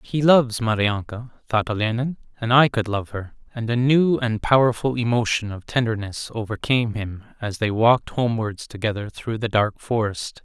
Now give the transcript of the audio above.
He loves Maryanka, thought Olenin, and I could love her, and a new and powerful emotion of tenderness overcame him as they walked homewards together through the dark forest.